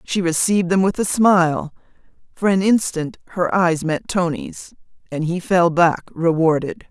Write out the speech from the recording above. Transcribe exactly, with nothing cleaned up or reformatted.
She received them with a smile. For an instant her eyes met Tony's, and he fell back, rewarded.